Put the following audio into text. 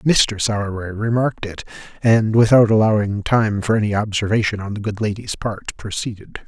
Mr. Sowerberry remarked it, and without allowing time for any observation on the good lady's part, proceeded.